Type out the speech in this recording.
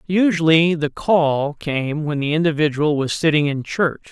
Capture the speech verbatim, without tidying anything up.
Usually, the call came when the individual was sitting in church,